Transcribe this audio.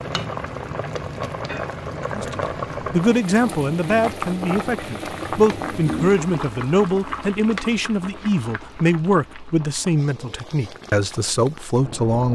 The good example and the bad can be effective. Both encouragement of the noble and imitation of the evil may work with the same mental technique. As the soap floats along